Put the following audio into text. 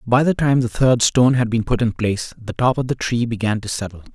By the time the third stone had been put in place, the top of the tree began to settle.